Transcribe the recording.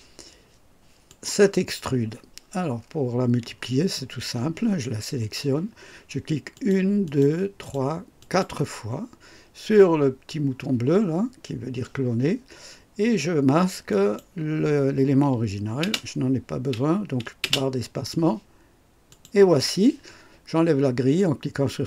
Cette extrude. Alors pour la multiplier, c'est tout simple, je la sélectionne, je clique 1, 2, 3, 4 fois sur le petit mouton bleu là, qui veut dire cloner, et je masque l'élément original, je n'en ai pas besoin, donc barre d'espacement, et voici, j'enlève la grille en cliquant sur